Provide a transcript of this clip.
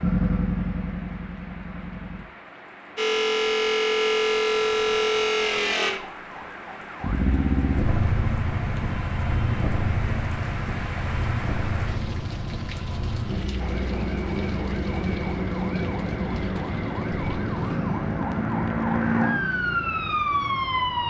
(no speech)